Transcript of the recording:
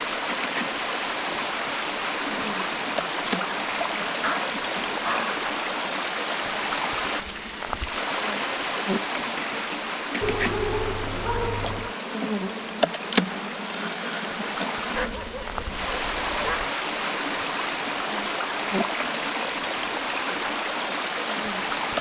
(no speech)